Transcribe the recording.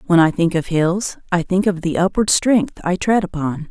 When I think of hills, I think of the upward strength I tread upon.